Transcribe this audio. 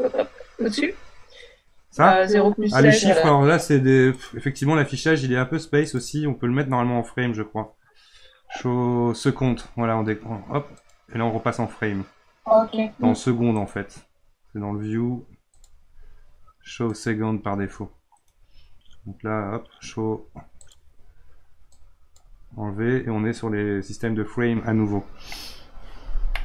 Au-dessus. Ça 0 plus 7. Les chiffres, alors là, c'est des... Effectivement, l'affichage, il est un peu space aussi. On peut le mettre normalement en frame, je crois. Show second. Voilà, on décran. Hop. Et là, on repasse en frame. Ok. Dans seconde, en fait. C'est dans le view. Show second par défaut. Donc là, hop, show. Enlever. Et on est sur les systèmes de frame à nouveau.